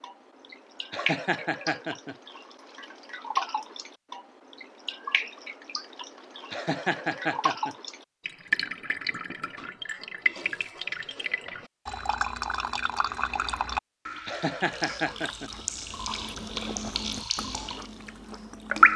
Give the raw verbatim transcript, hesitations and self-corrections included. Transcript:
Ha ha ha ha.